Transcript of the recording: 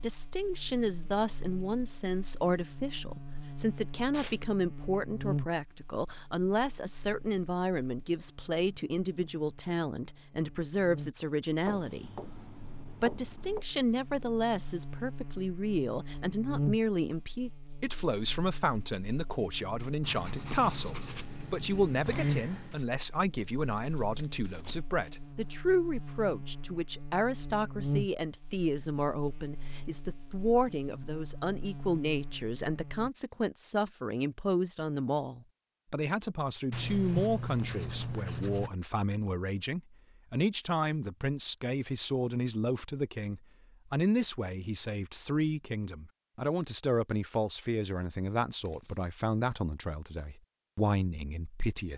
Distinction is thus in one sense artificial, since it cannot become important or practical unless a certain environment gives play to individual talent and preserves its originality. But distinction nevertheless is perfectly real and not merely impeded. It flows from a fountain in the courtyard of an enchanted castle, but you will never get in unless I give you an iron rod and 2 loaves of bread. The true reproach to which aristocracy and theism are open is the thwarting of those unequal natures and the consequent suffering imposed on them all. But they had to pass through 2 more countries where war and famine were raging, and each time the prince gave his sword and his loaf to the king, and in this way he saved 3 kingdoms. I don't want to stir up any false fears or anything of that sort, but I found that on the trail today. Whining in piteous